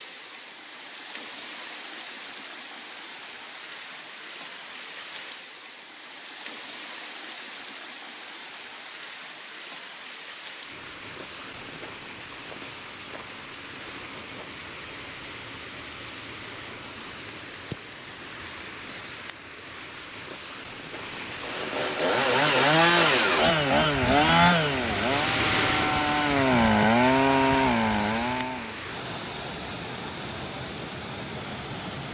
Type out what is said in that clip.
(no speech)